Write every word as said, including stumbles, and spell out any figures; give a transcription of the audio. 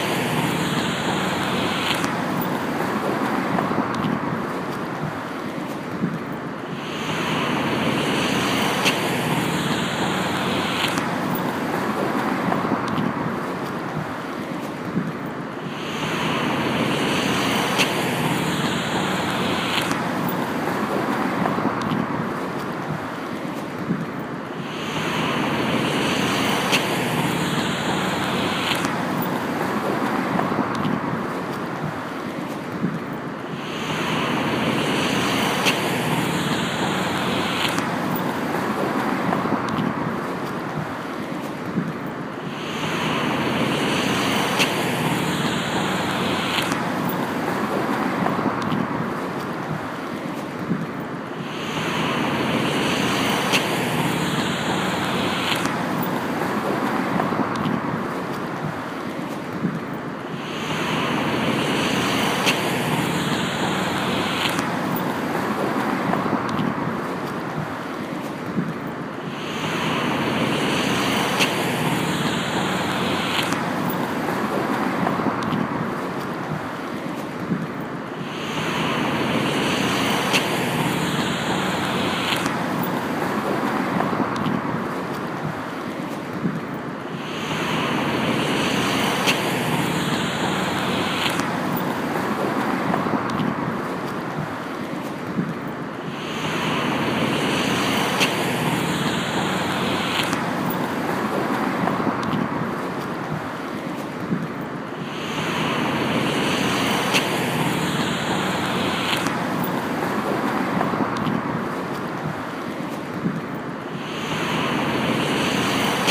(no speech)